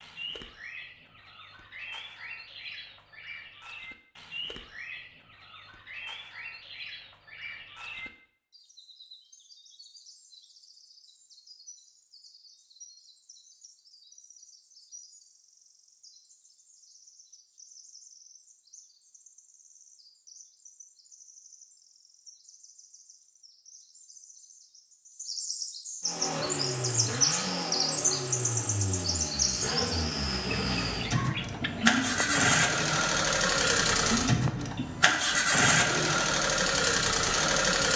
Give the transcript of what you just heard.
(no speech)